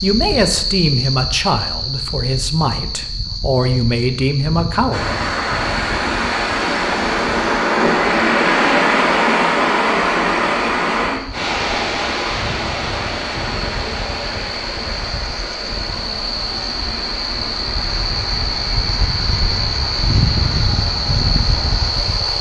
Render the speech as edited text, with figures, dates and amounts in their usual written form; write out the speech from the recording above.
You may esteem him a child for his might, or you may deem him a coward.